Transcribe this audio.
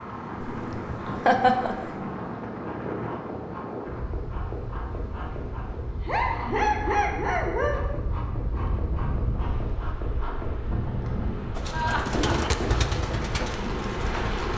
(no speech)